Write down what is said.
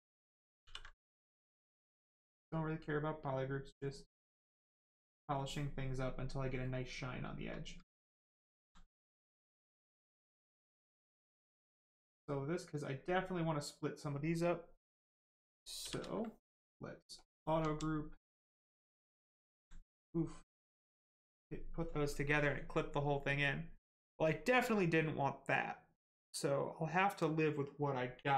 Don't really care about polygroups, just polishing things up until I get a nice shine on the edge. So this, because I definitely want to split some of these up. So let's auto group. Oof. Put those together and it clipped the whole thing in. Well, I definitely didn't want that. So I'll have to live with what I got.